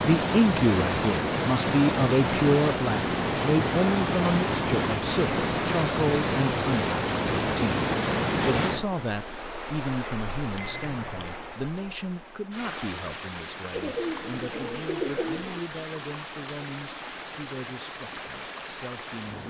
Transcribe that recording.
The inky record must be of a pure lacquer, made only from a mixture of silver, charcoal, and unaltered tin. But he saw that, even from a human standpoint, the nation could not be helped in this way, and that the Jews would only rebel against the Romans to their destruction, self-demonization.